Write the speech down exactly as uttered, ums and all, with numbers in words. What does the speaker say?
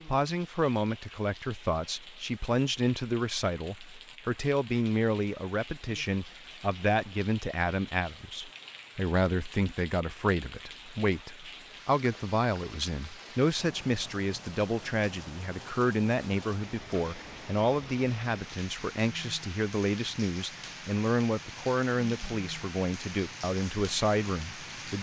Pausing for a moment to collect her thoughts, she plunged into the recital, her tale being merely a repetition of that given to Adam Adams. I rather think they got afraid of it. Wait, I'll get the vial it was in. No such mystery as the double tragedy had occurred in that neighborhood before, and all of the inhabitants were anxious to hear the latest news and learn what the coroner and the police were going to do. Out into a side room, the